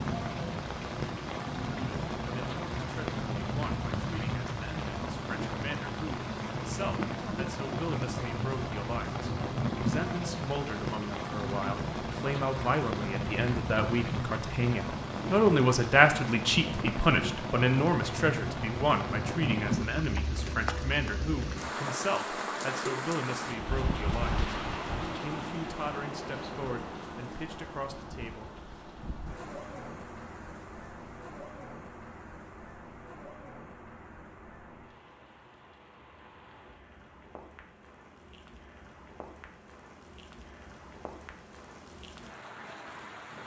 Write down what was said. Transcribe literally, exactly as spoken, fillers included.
In the Northern Treaty of twenty-one, by treating as Mandans, French commander proved himself that so villainously broke the alliance. Resentment smoldered among them for a while, to flame out violently at the end of that week in Cartagena. Not only was a dastardly cheat to be punished, but an enormous treasure to be won by treating as an enemy his French commander who, himself, had so villainously broke the alliance. He came a few tottering steps forward, then pitched across the table.